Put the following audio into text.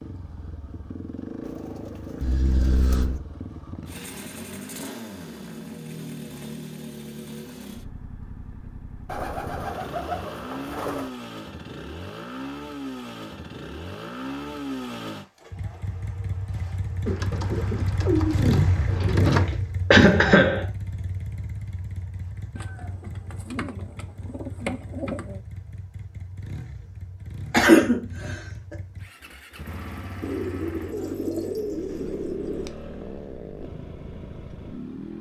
(no speech)